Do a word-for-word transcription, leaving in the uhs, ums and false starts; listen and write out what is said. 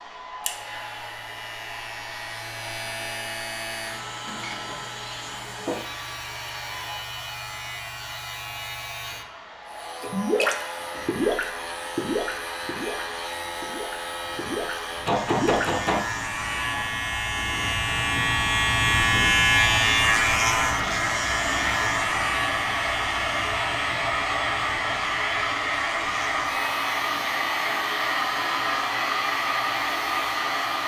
(no speech)